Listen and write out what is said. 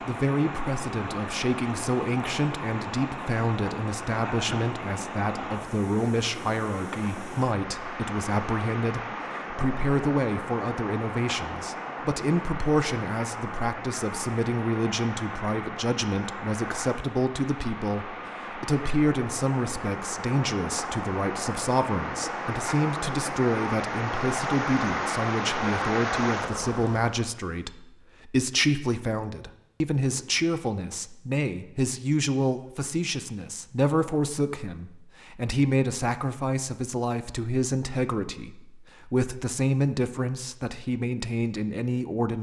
The very precedent of shaking so ancient and deep-founded an establishment as that of the Romish hierarchy might, it was apprehended, prepare the way for other innovations. But in proportion as the practice of submitting religion to private judgment was acceptable to the people, it appeared in some respects dangerous to the rights of sovereigns, and seemed to destroy that implicit obedience on which the authority of the civil magistrate is chiefly founded. Even his cheerfulness, nay, his usual facetiousness, never forsook him, and he made a sacrifice of his life to his integrity, with the same indifference that he maintained in any ordinary